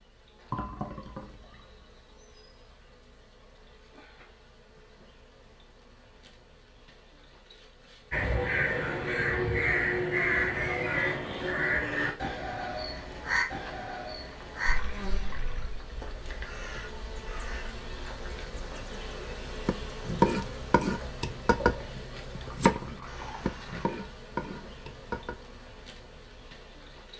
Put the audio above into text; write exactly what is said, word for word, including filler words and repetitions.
(no speech)